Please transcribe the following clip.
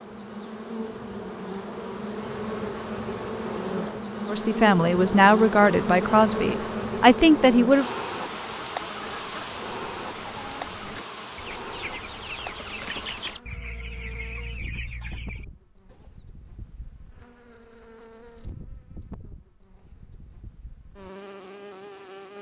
Dorsey family was now regarded by Crosby. I think that he would have